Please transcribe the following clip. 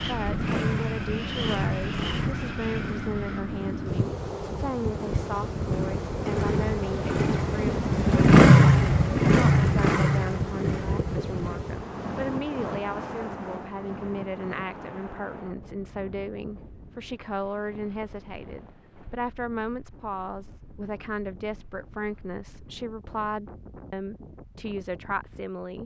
But having got a dainty rose, Mrs. Brown presented her hand to me, saying with a soft voice, and by no means a disagreeable tone, "Do not let that fall down upon your lap, Mr Markham." But immediately I was sensible of having committed an act of impertinence in so doing, for she coloured and hesitated; but after a moment's pause, with a kind of desperate frankness, she replied, "To use a trite simile,